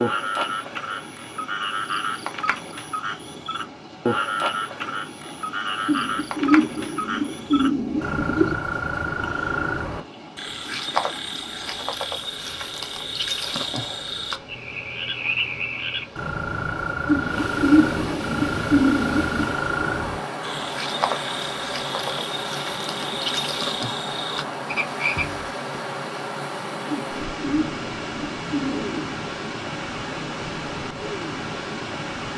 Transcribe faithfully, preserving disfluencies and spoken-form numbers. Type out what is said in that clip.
(no speech)